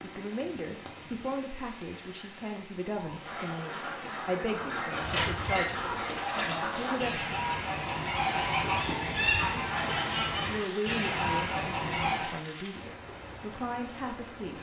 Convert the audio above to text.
With the remainder, he formed a package which he handed to the governor, saying, "I beg you, sir, to take charge of it." And he sealed it up. We were waiting the hour on your duties, reclined half asleep,